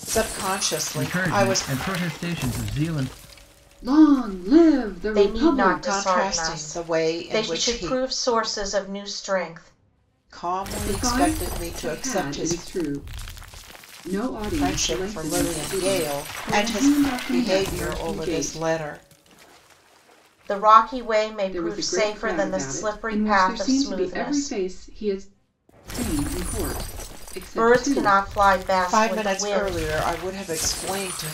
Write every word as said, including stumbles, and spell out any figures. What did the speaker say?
Subconsciously, I was... and protestations of Zealand. Long live the they Republic! They need not contrasting us. The way in they which should he prove sources of new strength. Calmly expected me to accept his true. No friendship for Lillian Gale and his behavior over this letter. The rocky way may there prove safer than the slippery path of smoothness. Every face he has seen in court. Birds two. Cannot fly fast Five with minutes the wind. Earlier, I would have explained to